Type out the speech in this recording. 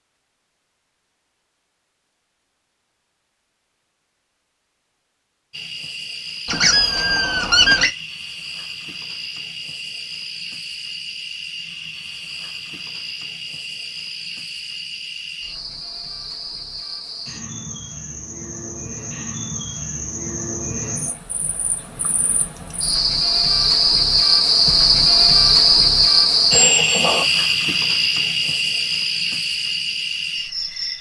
(no speech)